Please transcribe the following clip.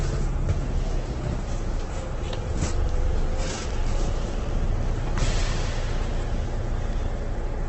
(no speech)